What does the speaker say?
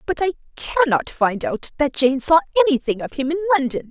but I cannot find out that Jane saw anything of him in London.